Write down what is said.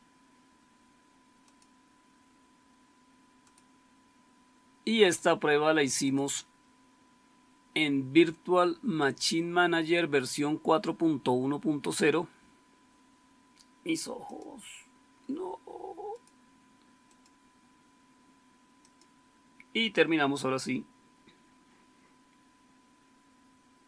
Y esta prueba la hicimos en Virtual Machine Manager versión 4.1.0. Mis ojos. No. Y terminamos ahora sí.